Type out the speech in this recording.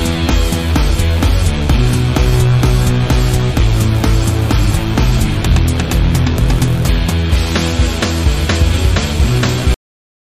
(no speech)